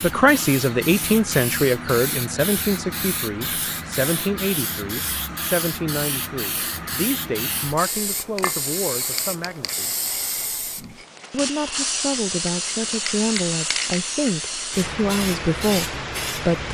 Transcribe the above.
The crises of the 18th century occurred in 1763, 1783, 1793, these dates marking the close of wars of some magnitude. Would not have troubled about such a preamble as, I think, a few hours before, but